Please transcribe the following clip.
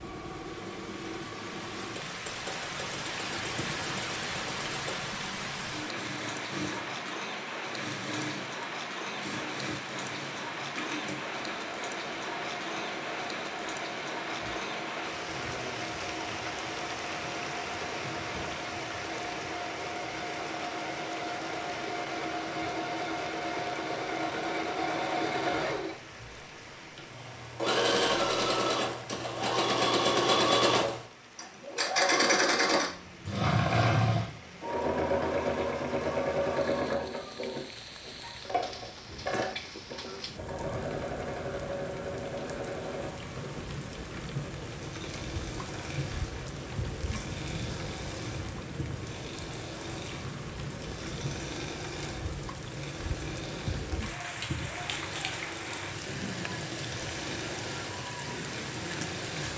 (no speech)